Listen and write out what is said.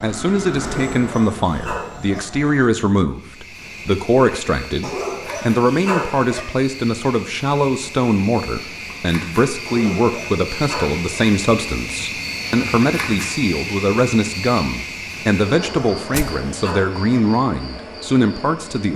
As soon as it is taken from the fire, the exterior is removed, the core extracted, and the remaining part is placed in a sort of shallow stone mortar and briskly worked with a pestle of the same substance, and hermetically sealed with a resinous gum, and the vegetable fragrance of their green rind soon imparts to the